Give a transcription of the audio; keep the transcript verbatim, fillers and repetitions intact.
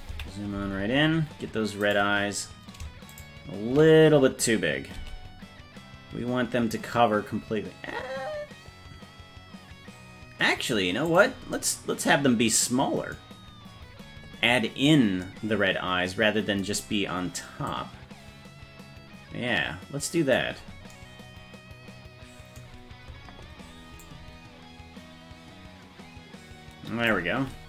Zoom on right in. Get those red eyes a little bit too big. We want them to cover completely. Actually, you know what? Let's let's have them be smaller. Add in the red eyes rather than just be on top. Yeah, let's do that. There we go.